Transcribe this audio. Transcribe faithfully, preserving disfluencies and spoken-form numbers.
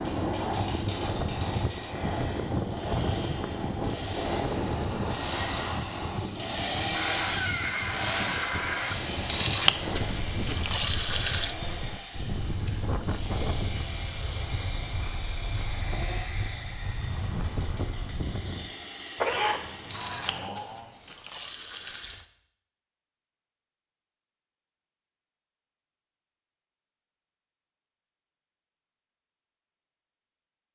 (no speech)